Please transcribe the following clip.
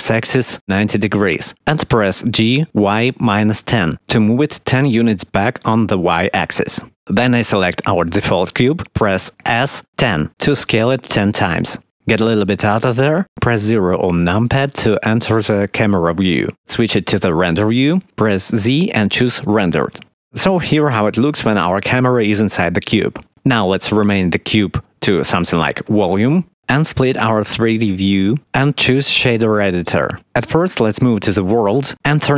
axis 90 degrees and press G, Y -10 to move it 10 units back on the Y axis. Then I select our default cube, press S10 to scale it 10 times. Get a little bit out of there, press 0 on numpad to enter the camera view. Switch it to the render view, press Z and choose rendered. So here how it looks when our camera is inside the cube. Now let's rename the cube to something like volume and split our 3D view and choose shader editor. At first let's move to the world and turn